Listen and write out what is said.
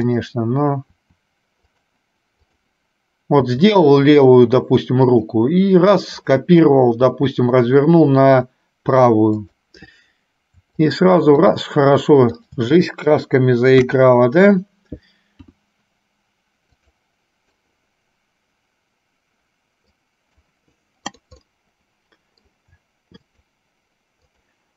конечно, но вот сделал левую, допустим, руку и раз скопировал, допустим, развернул на правую. И сразу раз, хорошо, жизнь красками заиграла, да?